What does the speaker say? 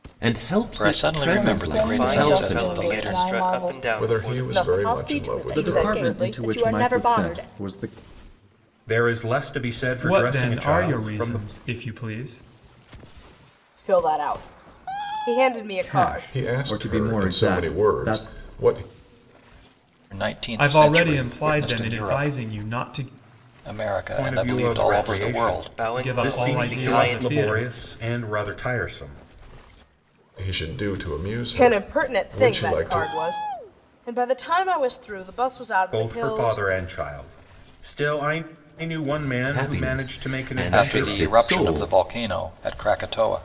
and helps its presence whether he was very much in love with the department into which Mike was sent was the... There is less to be said for dressing a child. What then are your reasons, if you please? Fill that out. He handed me a card. He asked, or to be more in so many words, what... I've already implied them in advising you not to... America, and I believe all over the world. Give up all ideas laborious and rather tiresome. He should do to amuse her. An impertinent thing that card was. And by the time I was through, the bus was out of the hills. Both for father and child. Still, I knew one man who managed to make an adventure. After the eruption of the volcano at Krakatoa.